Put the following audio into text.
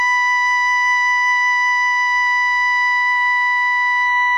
(no speech)